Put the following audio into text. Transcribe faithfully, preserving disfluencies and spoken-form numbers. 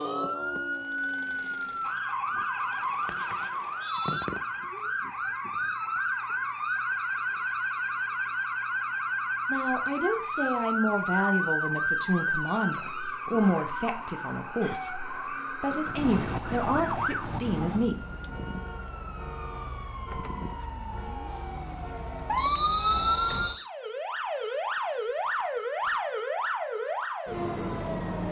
Now, I don't say I'm more valuable than a platoon commander, or more effective on a horse, but at any rate, there aren't sixteen of me.